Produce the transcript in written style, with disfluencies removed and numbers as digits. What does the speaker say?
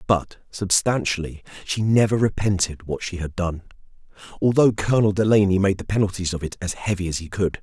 But, substantially, she never repented what she had done, although Colonel Delaney made the penalties of it as heavy as he could.